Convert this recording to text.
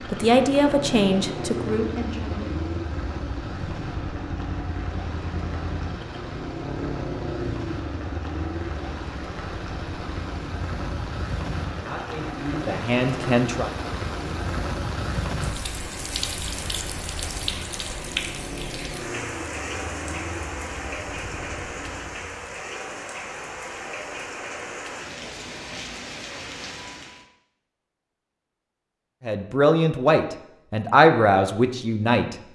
But the idea of a change took root and germinated. The hand can try. Head brilliant white, and eyebrows which unite.